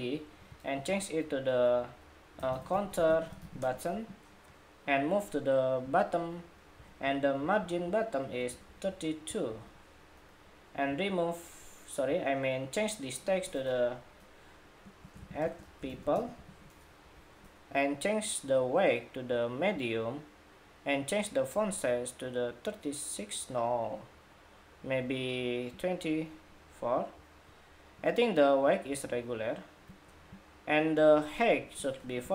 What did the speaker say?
key and change it to the counter button and move to the bottom, and the margin bottom is 32, and change this text to the add people and change the weight to the medium and change the font size to the 36, no, maybe 24. I think the weight is regular, and the height should be